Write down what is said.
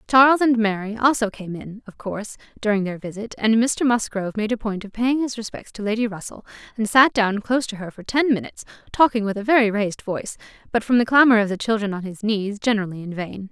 Charles and Mary also came in, of course, during their visit, and Mr. Musgrove made a point of paying his respects to Lady Russell, and sat down close to her for 10 minutes, talking with a very raised voice, but from the clamour of the children on his knees, generally in vain.